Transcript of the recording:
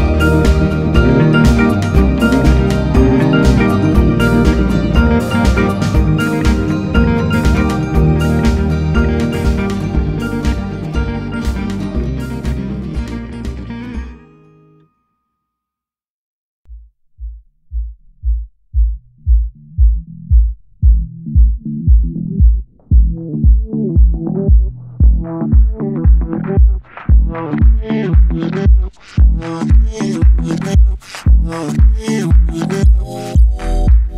(no speech)